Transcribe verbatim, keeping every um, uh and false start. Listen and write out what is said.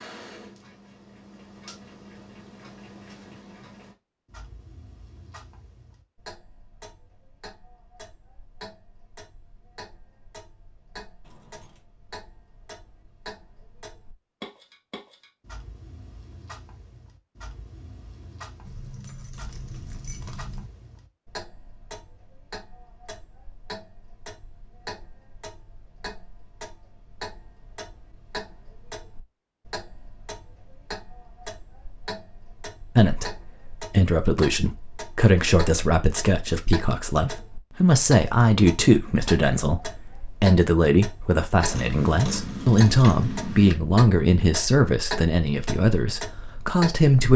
Tenant, interrupted Lucian, cutting short this rapid sketch of Peacock's life. I must say, I do too, Mister Denzil, ended the lady with a fascinating glance. Well, and Tom, being longer in his service than any of the others, caused him to